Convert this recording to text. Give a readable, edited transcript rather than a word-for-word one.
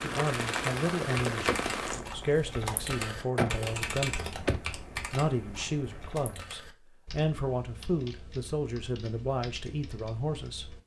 A little energy. Scarcely exceeding 40 barrels of gunpowder. Not even shoes or clubs. And for want of food, the soldiers had been obliged to eat their own horses.